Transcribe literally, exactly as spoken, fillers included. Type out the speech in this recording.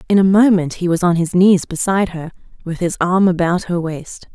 In a moment he was on his knees beside her, with his arm about her waist.